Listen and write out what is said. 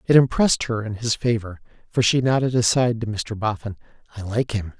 It impressed her in his favor, for she nodded aside to Mr. Boffin. "I like him,"